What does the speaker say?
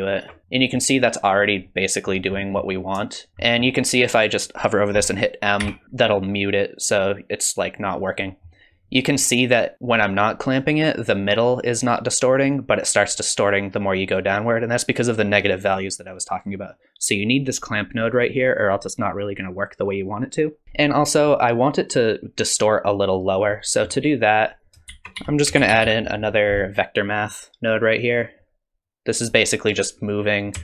it. And you can see that's already basically doing what we want. And you can see if I just hover over this and hit M, that'll mute it, so it's like not working. You can see that when I'm not clamping it, the middle is not distorting, but it starts distorting the more you go downward, and that's because of the negative values that I was talking about. So you need this clamp node right here, or else it's not really going to work the way you want it to. And also, I want it to distort a little lower. So to do that, I'm just going to add in another vector math node right here. This is basically just moving